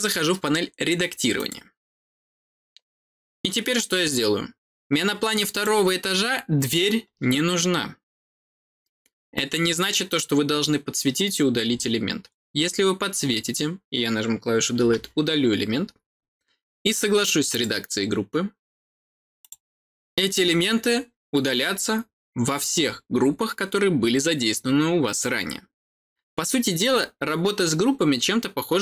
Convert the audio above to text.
захожу в панель редактирования. И теперь что я сделаю? Мне на плане второго этажа дверь не нужна. Это не значит то, что вы должны подсветить и удалить элемент. Если вы подсветите, и я нажму клавишу Delete, удалю элемент, и соглашусь с редакцией группы, эти элементы удалятся во всех группах, которые были задействованы у вас ранее. По сути дела, работа с группами чем-то похожа